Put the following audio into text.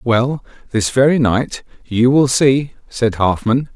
"Well, this very night you will see," said Halfman.